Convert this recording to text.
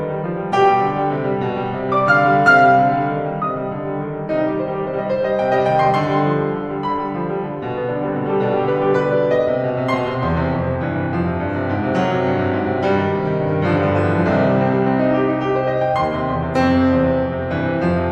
(no speech)